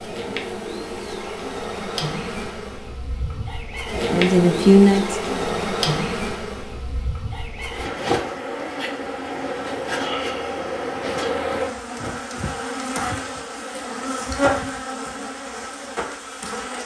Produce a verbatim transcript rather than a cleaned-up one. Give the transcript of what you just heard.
And in a few nights